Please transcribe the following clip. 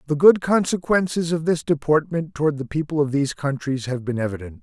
The good consequences of this deportment toward the people of these countries have been evident.